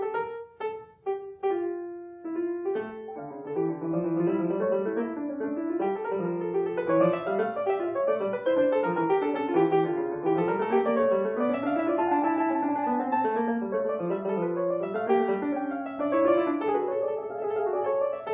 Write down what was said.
(no speech)